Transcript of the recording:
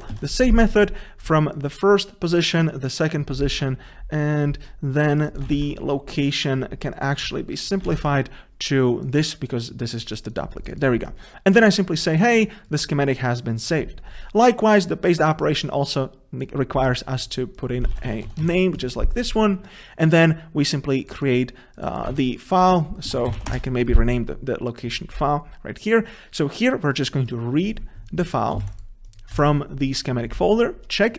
the same method from the first position, the second position, and then the location can actually be simplified to this because this is just a duplicate. There we go. And then I simply say, hey, the schematic has been saved. Likewise, the paste operation also requires us to put in a name, just like this one. And then we simply create the file. So I can maybe rename the location file right here. So here we're just going to read the file from the schematic folder, check